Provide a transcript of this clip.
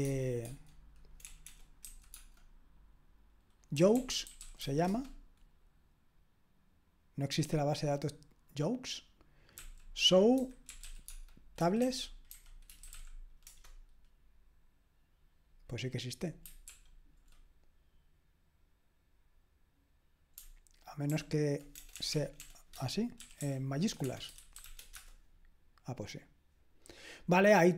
Jokes se llama. No existe la base de datos Jokes. Show tables. Pues sí que existe. A menos que sea así, en mayúsculas. Ah, pues sí. Vale, ahí